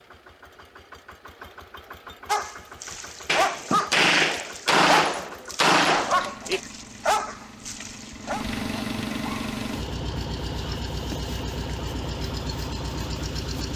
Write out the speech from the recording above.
(no speech)